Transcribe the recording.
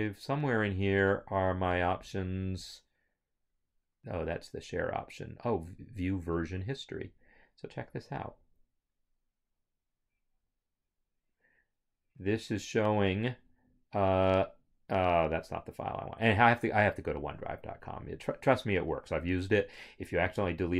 Somewhere in here are my options. Oh, that's the share option. Oh, view version history. So check this out. This is showing, that's not the file I want. And I have to go to OneDrive.com. Trust me, it works. I've used it. If you accidentally delete